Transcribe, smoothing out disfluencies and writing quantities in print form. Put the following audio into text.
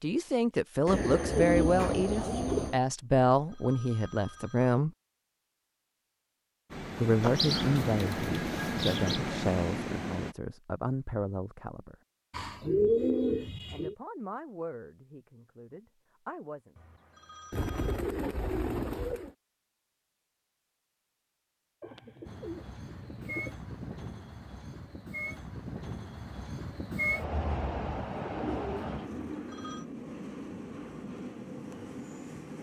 "Do you think that Philip looks very well, Edith?" asked Belle when he had left the room. "He reverted invariably to identical shells and howitzers of unparalleled caliber." "And upon my word," he concluded, "I wasn't."